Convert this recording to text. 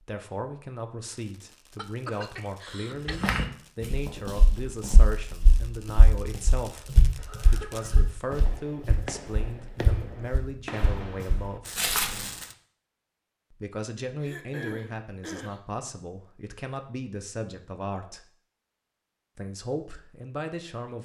Therefore, we can now proceed to bring out more clearly the nature of this assertion and denial itself, which was referred to and explained in a merely general way above. Because a genuine enduring happiness is not possible, it cannot be the subject of art. Thanks hope, and by the charm of